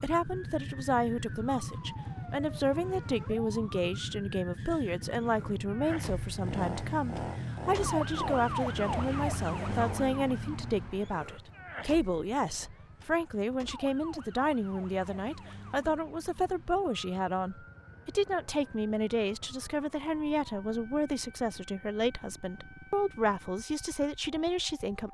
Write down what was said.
It happened that it was I who took the message, and observing that Digby was engaged in a game of billiards and likely to remain so for some time to come, I decided to go after the gentleman myself without saying anything to Digby about it. Cable, yes. Frankly, when she came into the dining room the other night, I thought it was a feather boa she had on. It did not take me many days to discover that Henrietta was a worthy successor to her late husband. Old Raffles used to say that she diminished his income